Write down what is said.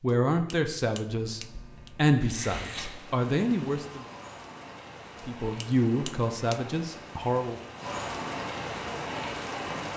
Where aren't there savages? And besides, are they any worse than people you call savages? Horrible.